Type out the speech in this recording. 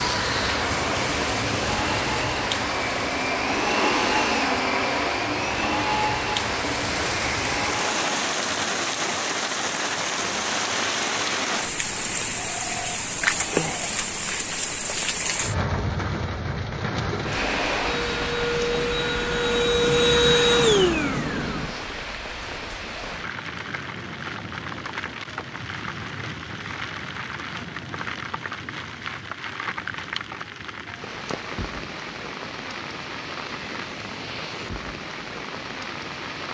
(no speech)